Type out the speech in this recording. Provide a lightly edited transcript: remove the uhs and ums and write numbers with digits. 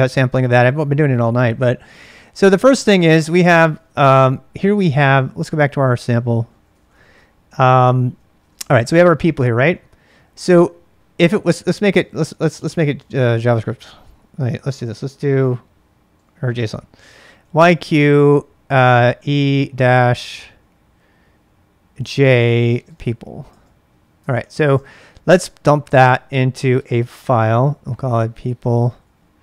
sampling of that. I've been doing it all night. But so the first thing is we have, here we have, let's go back to our sample. All right, so we have our people here, right? So if it was, let's make it JavaScript. Right, let's do this. Let's do, or JSON. YQ E-J people. All right, so let's dump that into a file. We'll call it people.